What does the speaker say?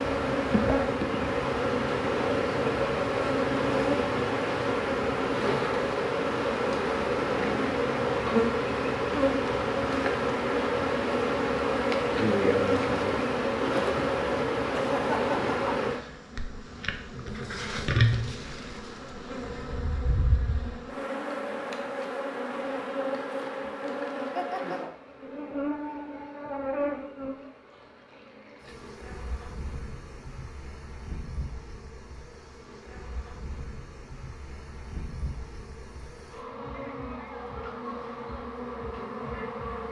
(no speech)